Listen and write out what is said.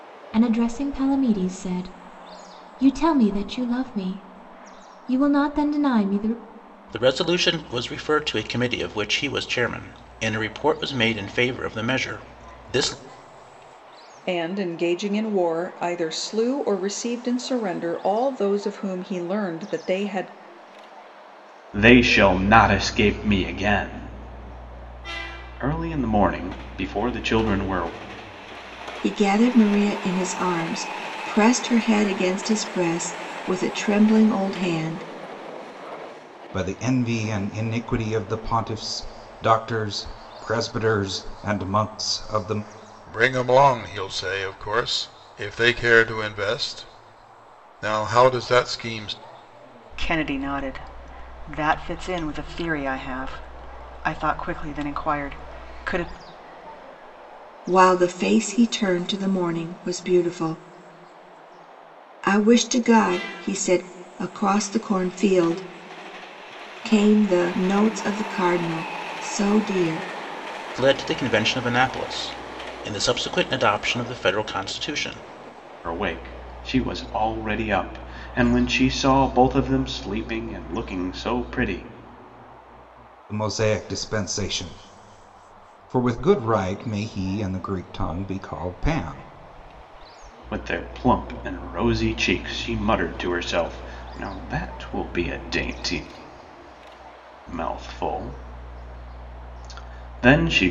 and addressing Palamedes said, "You tell me that you love me. You will not then deny me The resolution was referred to a committee of which he was chairman, and a report was made in favor of the measure. And engaging in war, either slew or received in surrender all those of whom he learned that they had. They shall not escape me again. Early in the morning, before the children were, he gathered Maria in his arms, pressed her head against his breast with a trembling old hand. By the envy and iniquity of the pontiffs, doctors, presbyters, and monks of the... Bring them along, he'll say, of course, if they care to invest. Now, how does that scheme... Kennedy nodded. That fits in with a theory I have. I thought quickly, then inquired, could it... While the face he turned to the morning was beautiful. I wish to God, he said, across the cornfield came the notes of the cardinal, so dear. Led to the Convention of Annapolis, and the subsequent adoption of the federal Constitution. Awake, she was already up, and when she saw both of them sleeping and looking so pretty. The Mosaic dispensation. For with good right may he in the Greek tongue be called Pan. With their plump and rosy cheeks, she muttered to herself, now that will be a dainty mouthful. Then she